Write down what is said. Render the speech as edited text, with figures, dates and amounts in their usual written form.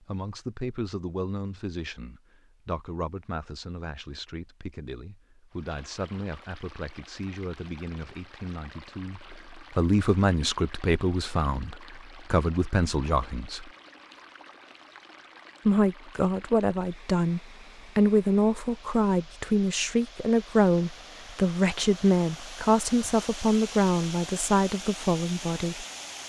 Amongst the papers of the well-known physician, Dr. Robert Matheson of Ashley Street, Piccadilly, who died suddenly of apoplectic seizure at the beginning of 1892, a leaf of manuscript paper was found, covered with pencil jottings. My God, what have I done? And with an awful cry between a shriek and a groan, the wretched man cast himself upon the ground by the side of the fallen body.